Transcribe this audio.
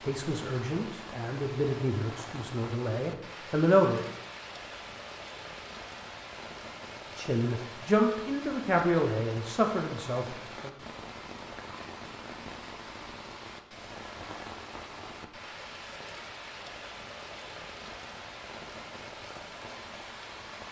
The case was urgent, and admittedly there was no delay, and the notary, Chin, jumped into the cabriolet and suffered himself.